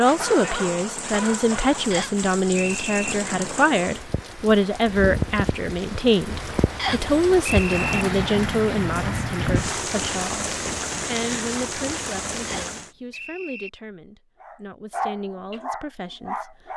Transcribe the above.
It also appears that his impetuous and domineering character had acquired, what it ever after maintained, the total ascendant over the gentle and modest temper of Charles. And when the prince left Madrid, he was firmly determined, notwithstanding all his professions,